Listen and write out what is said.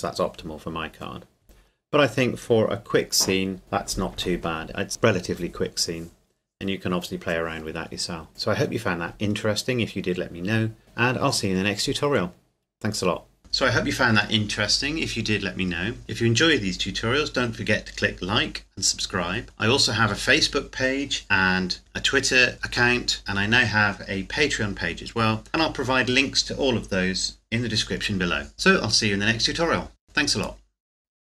That's optimal for my card. But I think for a quick scene, that's not too bad. It's a relatively quick scene, and you can obviously play around with that yourself. So I hope you found that interesting. If you did, let me know, and I'll see you in the next tutorial. Thanks a lot. So I hope you found that interesting. If you did, let me know. If you enjoy these tutorials, don't forget to click like and subscribe. I also have a Facebook page and a Twitter account, and I now have a Patreon page as well, and I'll provide links to all of those in the description below. So I'll see you in the next tutorial. Thanks a lot.